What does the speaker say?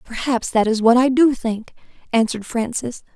"Perhaps that is what I do think," answered Frances.